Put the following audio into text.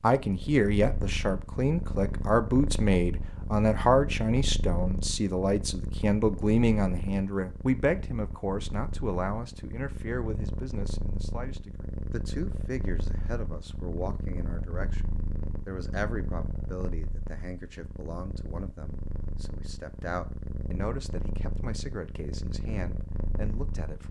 I can hear yet the sharp, clean click our boots made on that hard, shiny stone, see the lights of the candle gleaming on the handrail. We begged him, of course, not to allow us to interfere with his business in the slightest degree. The two figures ahead of us were walking in our direction. There was every probability that the handkerchief belonged to one of them, so we stepped out. I noticed that he kept my cigarette case in his hand and looked at it for